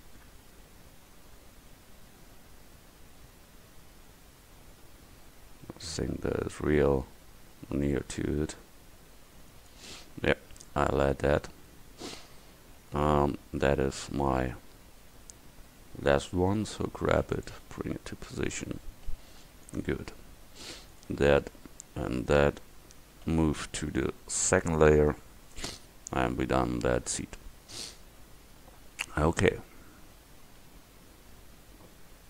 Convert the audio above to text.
Think there's real near to it. Yep, I'll add that. That is my last one, so grab it, bring it to position. Good. That and that. Move to the second layer, and we're done that seed. Okay.